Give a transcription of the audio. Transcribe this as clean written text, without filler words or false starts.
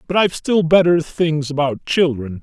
but I've still better things about children.